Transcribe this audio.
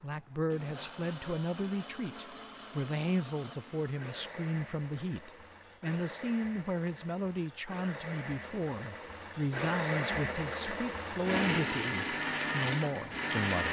Blackbird has fled to another retreat, where the hazels afford him a screen from the heat, and the scene where his melody charmed me before resounds with his sweet flowing ditty, No More Than Lovin'.